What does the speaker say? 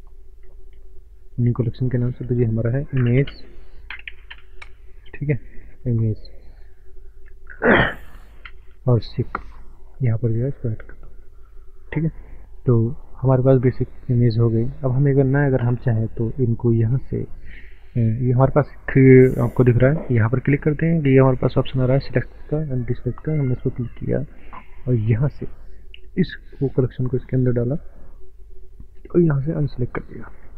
New collection के नाम से, तो ये हमारा है इमेज, ठीक है, इमेज और सिक, यहाँ पर जो है इसको ऐड करता हूँ, ठीक है। तो हमारे पास बेसिक इमेज हो गई। अब हमें अगर हम चाहें तो इनको यहाँ से, ये हमारे पास आपको दिख रहा है, यहाँ पर क्लिक करते हैं, ये हमारे पास ऑप्शन आ रहा है सिलेक्ट का एंड डिस्प्ले का, हमने इसको क्लिक किया और यहाँ से इस कलेक्शन को इसके अंदर डाला और यहाँ से अनसेलेक्ट कर दिया।